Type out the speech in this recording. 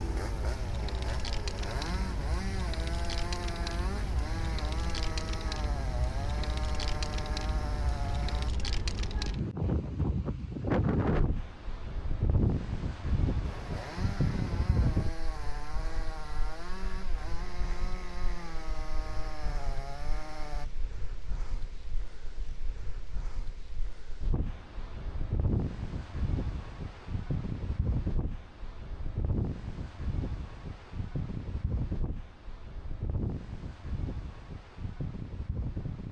(no speech)